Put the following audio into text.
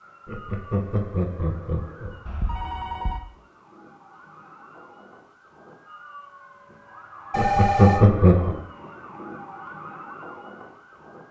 (no speech)